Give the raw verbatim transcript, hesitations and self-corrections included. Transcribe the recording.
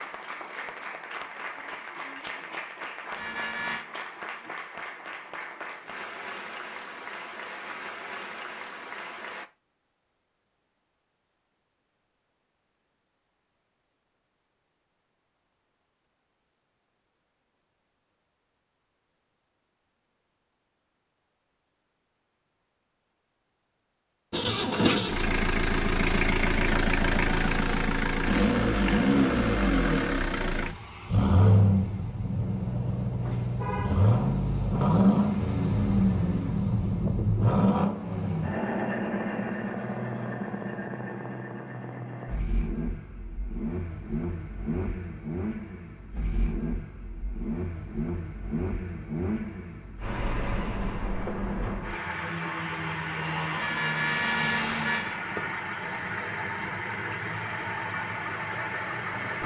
(no speech)